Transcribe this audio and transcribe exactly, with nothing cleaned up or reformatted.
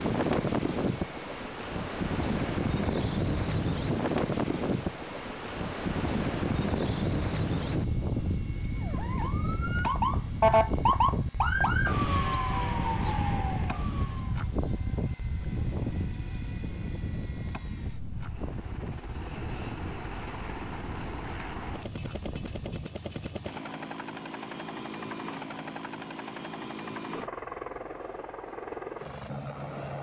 (no speech)